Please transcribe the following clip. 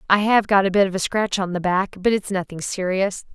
I have got a bit of a scratch on the back, but it's nothing serious.